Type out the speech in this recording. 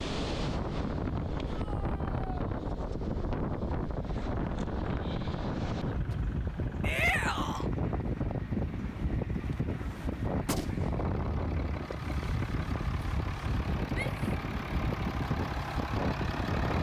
(no speech)